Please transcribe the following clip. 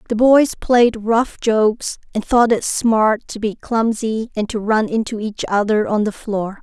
The boys played rough jokes and thought it smart to be clumsy and to run into each other on the floor.